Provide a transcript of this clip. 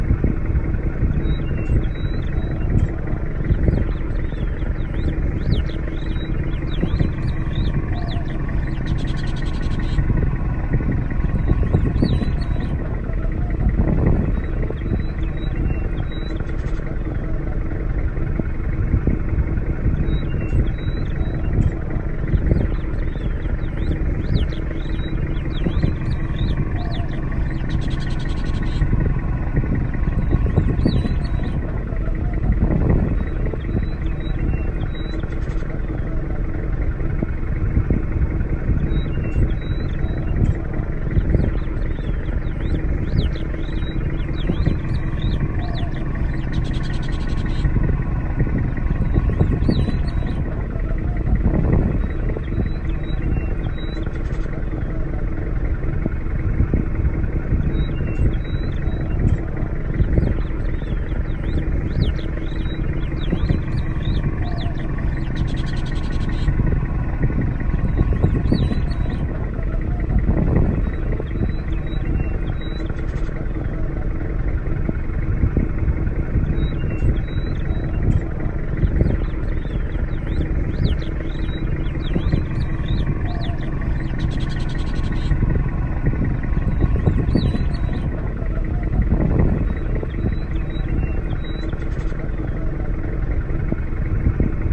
(no speech)